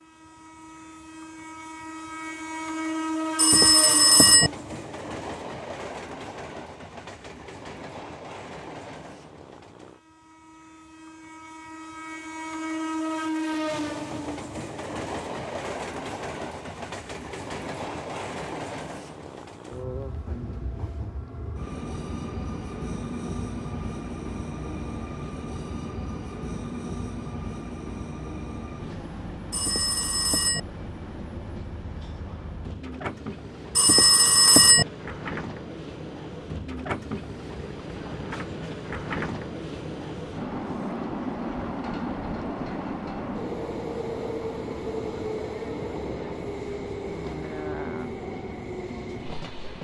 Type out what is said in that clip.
(no speech)